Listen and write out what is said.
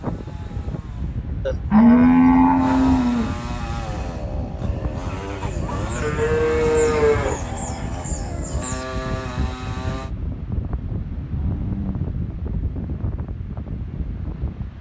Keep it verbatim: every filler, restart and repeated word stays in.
(no speech)